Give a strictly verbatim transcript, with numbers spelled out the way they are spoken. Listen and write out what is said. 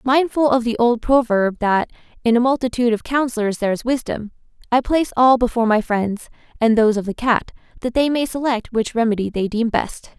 Mindful of the old proverb that, in a multitude of counselors there is wisdom, I place all before my friends, and those of the cat, that they may select which remedy they deem best.